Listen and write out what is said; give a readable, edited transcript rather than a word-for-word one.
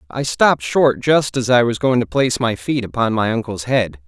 I stopped short just as I was going to place my feet upon my uncle's head.